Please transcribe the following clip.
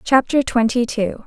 Chapter 22.